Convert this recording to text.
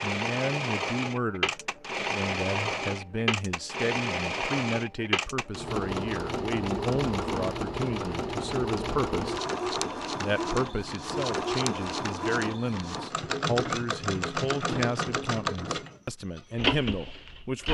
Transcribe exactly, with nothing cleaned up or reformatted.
A man would do murder when that has been his steady and premeditated purpose for a year, waiting only for opportunity to serve his purpose. That purpose itself changes his very lineaments, alters his whole cast of countenance, testament, and hymnal, which